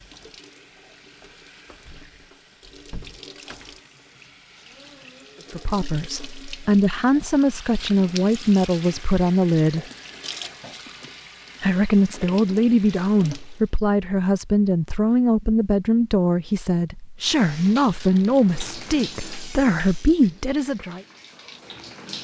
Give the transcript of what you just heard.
For paupers, and a handsome escutcheon of white metal was put on the lid. "I reckon it's the old lady be down," replied her husband, and throwing open the bedroom door, he said, "Sure enough, and no mistake, there her be, dead as a dry."